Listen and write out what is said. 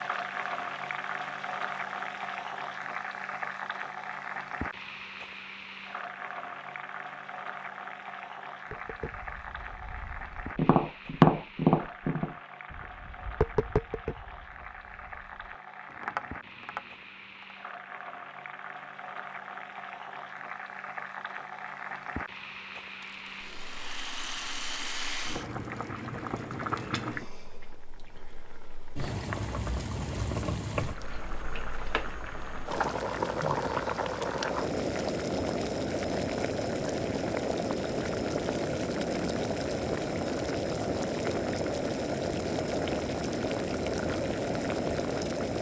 (no speech)